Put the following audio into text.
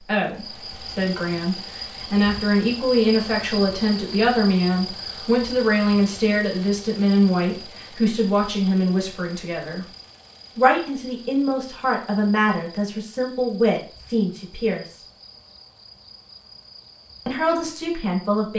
"Oh," said Graham, and after an equally ineffectual attempt at the other man, went to the railing and stared at the distant men in white, who stood watching him and whispering together. Right into the inmost heart of a matter does her simple wit seem to pierce. And hurled a stewpan full of